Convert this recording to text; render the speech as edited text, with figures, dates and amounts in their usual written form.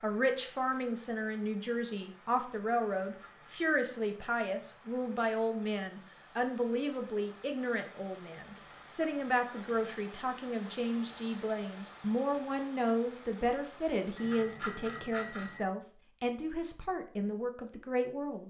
a rich farming center in New Jersey, off the railroad, furiously pious, ruled by old man, unbelievably ignorant old man, sitting about the grocery talking of James G. Blaine. The more one knows, the better fitted he is to take care of himself and do his part in the work of the great world.